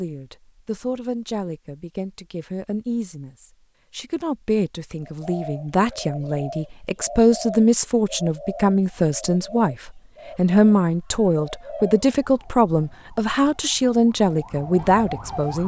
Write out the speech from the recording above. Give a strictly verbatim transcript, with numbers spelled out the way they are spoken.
The thought of Angelica began to give her uneasiness. She could not bear to think of leaving that young lady exposed to the misfortune of becoming Thurston's wife, and her mind toiled with the difficult problem of how to shield Angelica without exposing